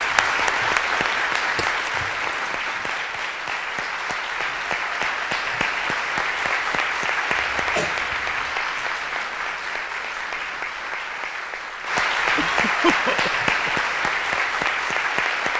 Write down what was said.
(no speech)